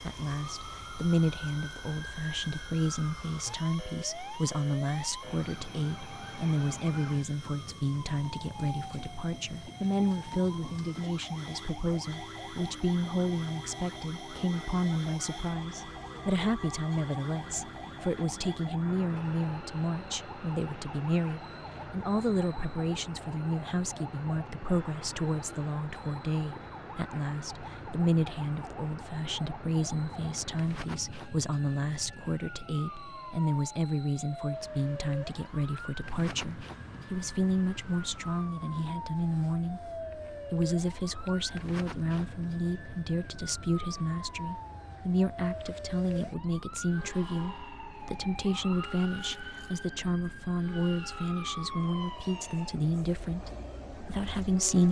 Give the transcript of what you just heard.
At last, the minute hand of the old-fashioned brazen-faced timepiece was on the last 7:45, and there was every reason for its being time to get ready for departure. The men were filled with indignation at his proposal, which, being wholly unexpected, came upon them by surprise. But a happy time nevertheless, for it was taking him nearer and nearer to March, when they were to be married, and all the little preparations for their new housekeeping marked the progress towards the longed-for day. At last, the minute hand of the old-fashioned brazen-faced timepiece was on the last 7:45, and there was every reason for its being time to get ready for departure. He was feeling much more strongly than he had done in the morning. It was as if his horse had wheeled round from the leap and dared to dispute his mastery. The mere act of telling it would make it seem trivial. The temptation would vanish, as the charm of fond words vanishes when one repeats them to the indifferent. Without having seen